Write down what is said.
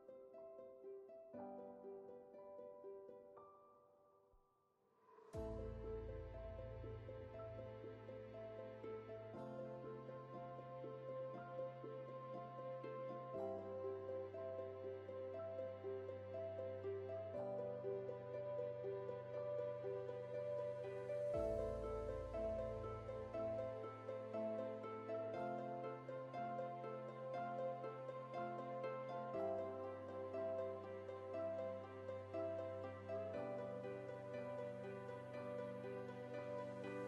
(no speech)